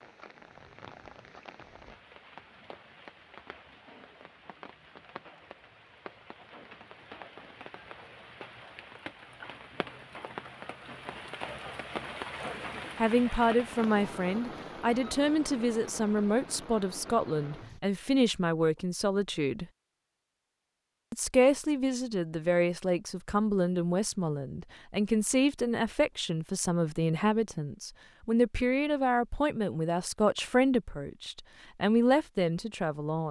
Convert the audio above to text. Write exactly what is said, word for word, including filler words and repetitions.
Having parted from my friend, I determined to visit some remote spot of Scotland and finish my work in solitude. I had scarcely visited the various lakes of Cumberland and Westmoreland, and conceived an affection for some of the inhabitants, when the period of our appointment with our Scotch friend approached, and we left them to travel on.